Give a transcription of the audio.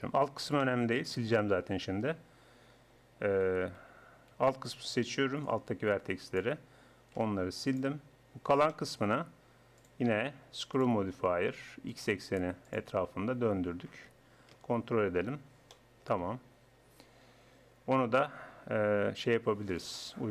Alt kısmı önemli değil. Sileceğim zaten şimdi. Alt kısmı seçiyorum. Alttaki vertexleri. Onları sildim. Bu kalan kısmına yine Screw Modifier X ekseni etrafında döndürdük. Kontrol edelim. Tamam. Onu da yapabiliriz.